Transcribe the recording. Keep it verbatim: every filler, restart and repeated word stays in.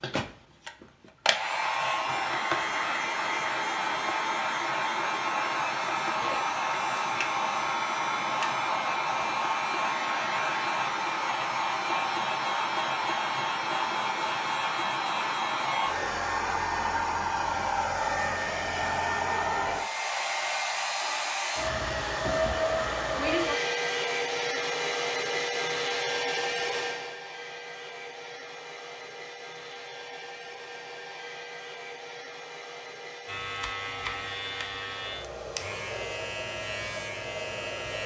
(no speech)